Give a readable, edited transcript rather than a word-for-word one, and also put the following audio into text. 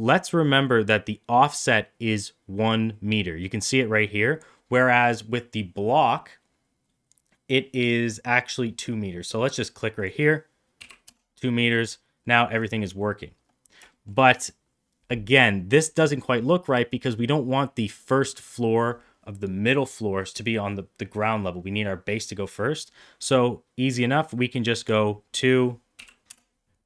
let's remember that the offset is 1 meter. You can see it right here. Whereas with the block, it is actually 2 meters. So let's just click right here, 2 meters. Now everything is working. But again, this doesn't quite look right because we don't want the first floor of the middle floors to be on the ground level. We need our base to go first. So easy enough, we can just go 2,